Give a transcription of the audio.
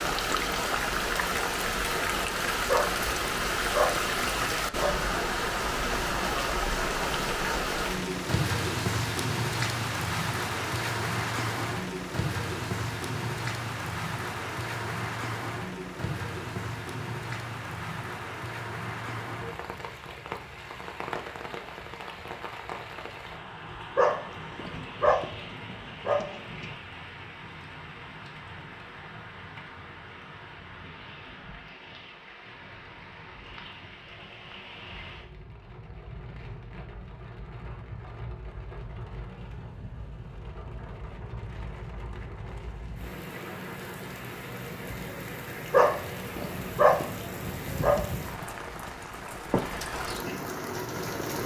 (no speech)